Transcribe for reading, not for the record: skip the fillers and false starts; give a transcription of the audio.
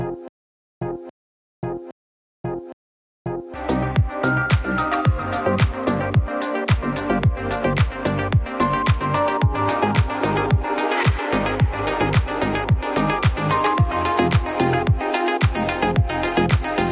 (no speech)